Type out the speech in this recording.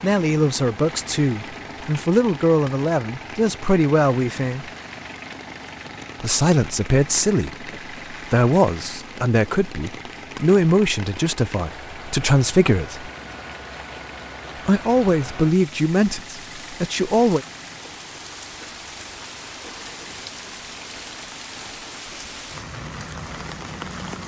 Nellie loves her books too, and for a little girl of 11, does pretty well, we think. The silence appeared silly. There was, and there could be, no emotion to justify, to transfigure it. I always believed you meant it, that you always...